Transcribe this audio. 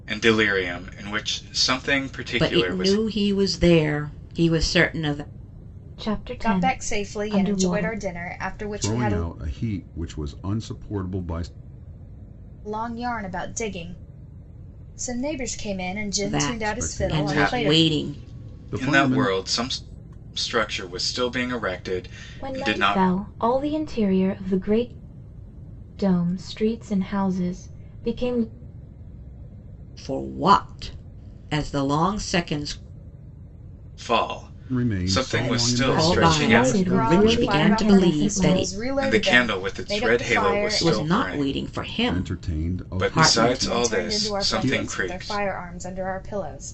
and delirium in which something particular was... But it knew he was there. He was certain of it. Chapter 10. Got back safely and enjoyed our dinner, after which we had out a heat which was unsupportable by... long yarn about digging. Some neighbors came in and Jim tuned out his fiddle and played waiting. In that world, some structure was still being erected and did not... When night fell, all the interior of the great dome, streets and houses became... For what? As the long seconds... fall. Something was still stretching out. Rich began to believe that it... And the candle with its red halo was still not waiting for him. But besides all this, something creaked. Their firearms under our pillows.